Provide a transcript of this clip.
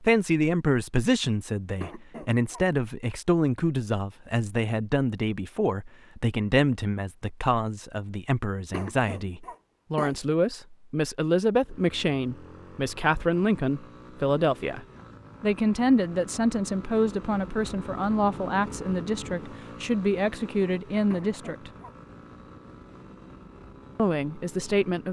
"Fancy the Emperor's position," said they, and instead of extolling Kutuzov as they had done the day before, they condemned him as the cause of the Emperor's anxiety. Lawrence Lewis, Miss Elizabeth McShane, Miss Catherine Lincoln, Philadelphia. They contended that sentence imposed upon a person for unlawful acts in the district should be executed in the district. Following is the statement of